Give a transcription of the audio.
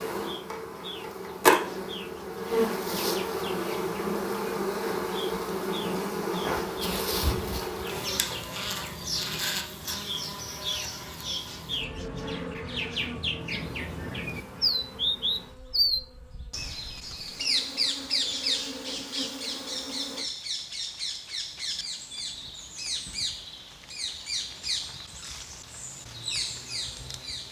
(no speech)